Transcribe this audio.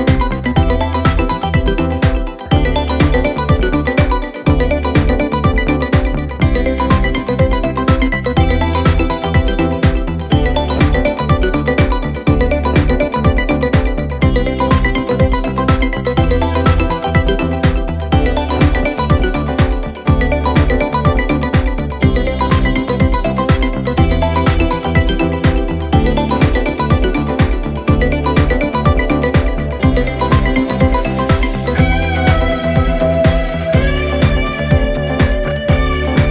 (no speech)